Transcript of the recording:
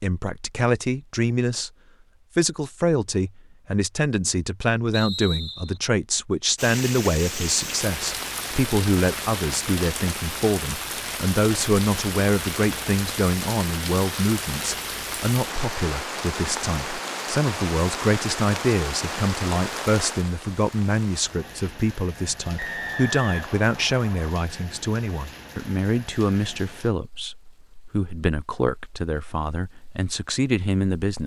Impracticality, dreaminess, physical frailty, and his tendency to plan without doing are the traits which stand in the way of his success. People who let others do their thinking for them, and those who are not aware of the great things going on in world movements, are not popular with this type. Some of the world's greatest ideas have come to light first in the forgotten manuscripts of people of this type who died without showing their writings to anyone. Married to a Mr. Phillips, who had been a clerk to their father and succeeded him in the business.